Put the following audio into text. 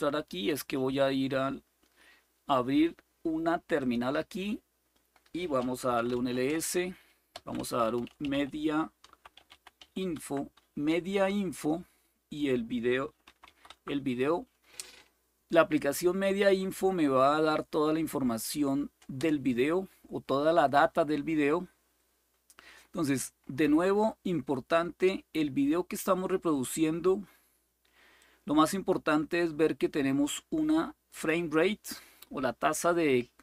mostrar aquí es que voy a ir a abrir una terminal aquí y vamos a darle un ls, vamos a dar un media info y el video. La aplicación media info me va a dar toda la información del video o toda la data del video. Entonces, de nuevo, importante, el video que estamos reproduciendo, lo más importante es ver que tenemos una frame rate o la tasa de